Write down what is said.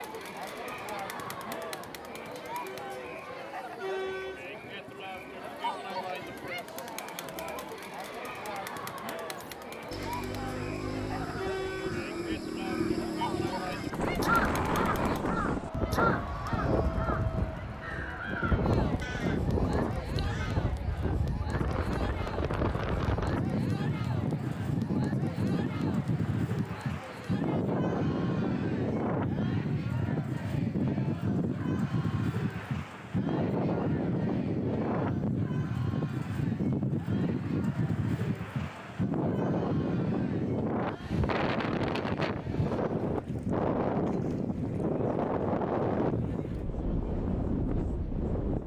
(no speech)